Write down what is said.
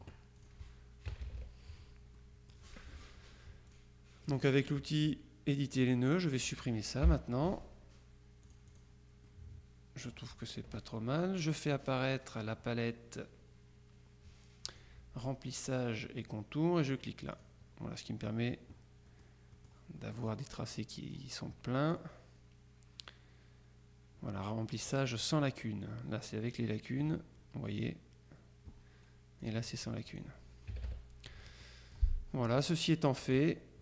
Donc avec l'outil éditer les nœuds, je vais supprimer ça maintenant. Je trouve que c'est pas trop mal. Je fais apparaître la palette remplissage et contour et je clique là. Voilà ce qui me permet d'avoir des tracés qui sont pleins. Voilà, remplissage sans lacunes. Là c'est avec les lacunes, vous voyez. Et là c'est sans lacunes. Voilà, ceci étant fait,